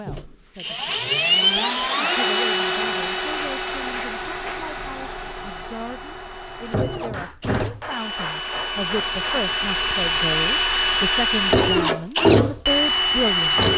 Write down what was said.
well. So the to the way my garden. So we're standing in front of my house, a garden in which there are three fountains, of which the first must play gold, the second diamonds, and the third brilliants.